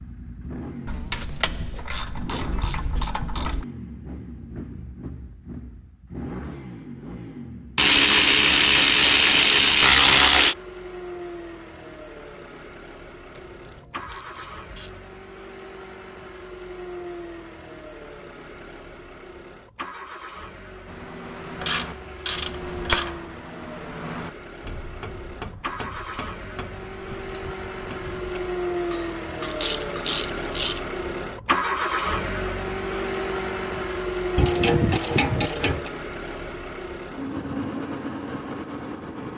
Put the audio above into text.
(no speech)